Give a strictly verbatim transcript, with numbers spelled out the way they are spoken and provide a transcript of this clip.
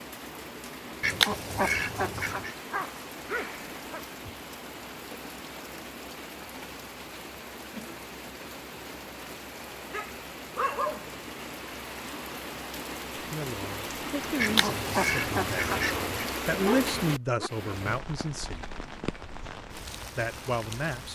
that lifts me thus over mountains and cities, that while the maps